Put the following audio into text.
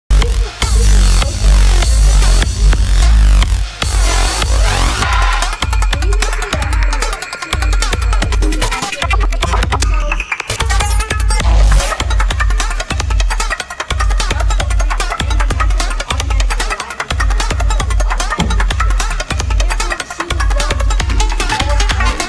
(no speech)